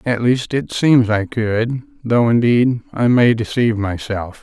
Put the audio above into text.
At least it seems I could, though indeed I may deceive myself.